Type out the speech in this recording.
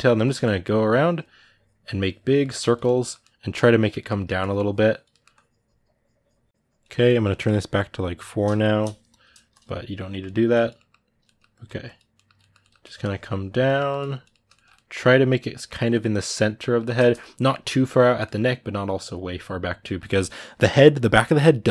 tail, and I'm just going to go around and make big circles and try to make it come down a little bit. Okay, I'm going to turn this back to like 4 now, but you don't need to do that. Okay, just going to come down, try to make it kind of in the center of the head, not too far out at the neck, but not also way far back too, because the head, the back of the head